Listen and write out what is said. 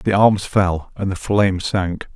The arms fell and the flame sank.